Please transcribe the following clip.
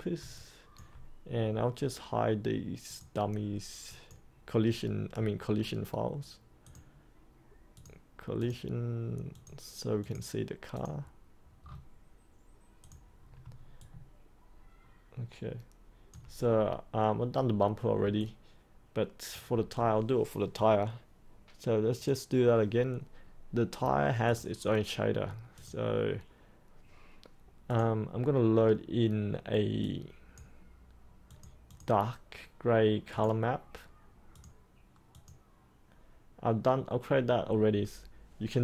purpose, and I'll just hide these dummies collision files. Collision, so we can see the car. Okay, so I've done the bumper already, but for the tire, I'll do it for the tire. So let's just do that again. The tire has its own shader, so I'm gonna load in a dark gray color map. I've created that already. You can